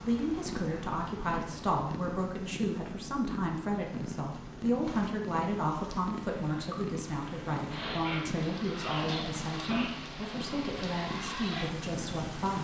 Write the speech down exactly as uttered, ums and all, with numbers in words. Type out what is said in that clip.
Leaving his critter to occupy the stall where Broken Shoe had for some time fretted himself, the old hunter glided off upon the footmarks of the dismounted rider, along the trail he was already deciphering, or forsake it for that of the steed that had just swept by.